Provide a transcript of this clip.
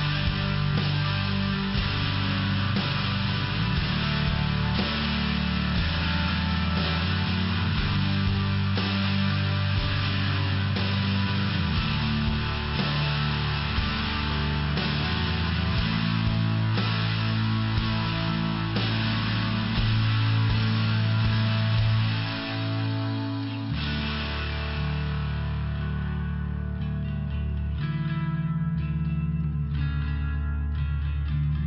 (no speech)